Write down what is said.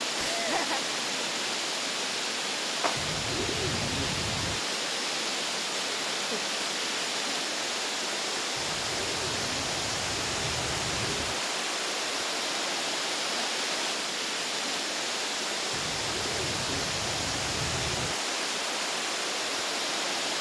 (no speech)